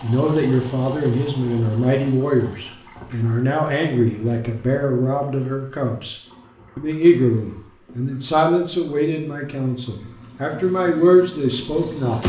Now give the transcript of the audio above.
Know that your father and his men are mighty warriors, and are now angry like a bear robbed of her cubs. They eagerly, and in silence awaited my counsel. After my words they spoke not.